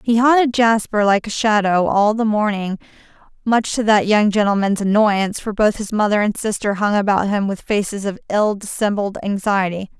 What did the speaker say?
He haunted Jasper like a shadow all the morning, much to that young gentleman's annoyance, for both his mother and sister hung about him with faces of ill-dissembled anxiety.